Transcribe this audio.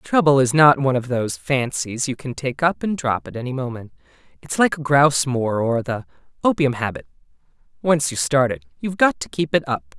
Trouble is not one of those fancies you can take up and drop at any moment. It's like a grouse moor or the opium habit. Once you start it, you've got to keep it up.